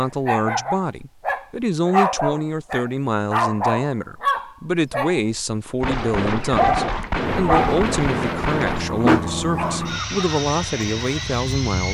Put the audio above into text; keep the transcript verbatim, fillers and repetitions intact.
not a large body. It is only twenty or thirty miles in diameter, but it weighs some forty billion tons, and will ultimately crash along the surface with a velocity of eight thousand miles